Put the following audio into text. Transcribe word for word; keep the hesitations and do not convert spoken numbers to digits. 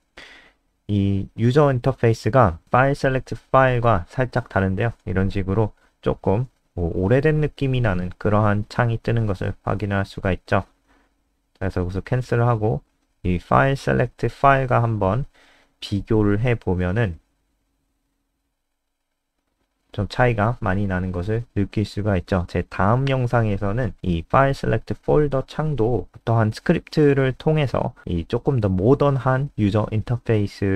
이 유저 인터페이스가 파일 셀렉트 파일과 살짝 다른데요. 이런 식으로 조금 뭐 오래된 느낌이 나는 그러한 창이 뜨는 것을 확인할 수가 있죠. 그래서 여기서 캔슬을 하고 이 파일 셀렉트 파일과 한번 비교를 해 보면은 좀 차이가 많이 나는 것을 느낄 수가 있죠. 제 다음 영상에서는 이 파일 셀렉트 폴더 창도 어떠한 스크립트를 통해서 이 조금 더 모던한 유저 인터페이스